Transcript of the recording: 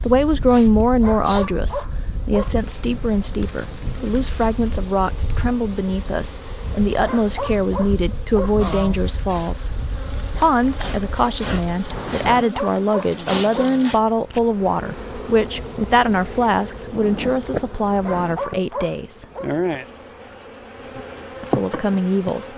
The way was growing more and more arduous, the ascent steeper and steeper. The loose fragments of rock trembled beneath us, and the utmost care was needed to avoid dangerous falls. Hans, as a cautious man, had added to our luggage a leathern bottle full of water, which, with that in our flasks, would ensure us a supply of water for 8 days. All right. Full of coming evils.